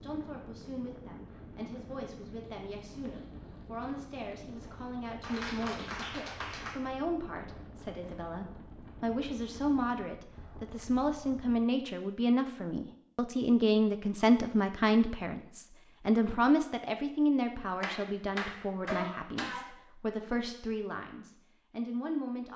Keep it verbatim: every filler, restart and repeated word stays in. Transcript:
John Thorpe was soon with them, and his voice was with them yet sooner, for on the stairs he was calling out to Miss Morley to be quick. "For my own part," said Isabella, "my wishes are so moderate, that the smallest income in nature would be enough for me. I have no difficulty in gaining the consent of my kind parents, and am promised that everything in their power shall be done to forward my happiness," were the first three lines, and in one moment